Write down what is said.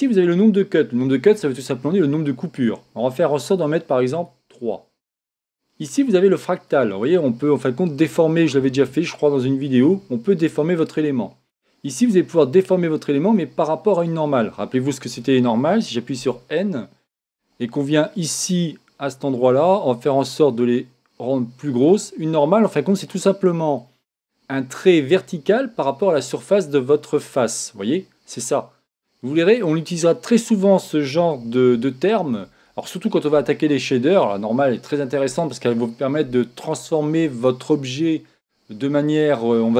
Ici, vous avez le nombre de cuts. Le nombre de cuts, ça veut tout simplement dire le nombre de coupures. On va faire en sorte d'en mettre par exemple 3. Ici, vous avez le fractal. Vous voyez, on peut en fin de compte déformer, je l'avais déjà fait, je crois, dans une vidéo, on peut déformer votre élément. Ici, vous allez pouvoir déformer votre élément, mais par rapport à une normale. Rappelez-vous ce que c'était les normales. Si j'appuie sur N et qu'on vient ici, à cet endroit-là, on va faire en sorte de les rendre plus grosses. Une normale, en fin de compte, c'est tout simplement un trait vertical par rapport à la surface de votre face. Vous voyez, c'est ça. Vous verrez, on utilisera très souvent ce genre de termes. Alors surtout quand on va attaquer les shaders. La normale est très intéressante parce qu'elle va vous permettre de transformer votre objet de manière, on va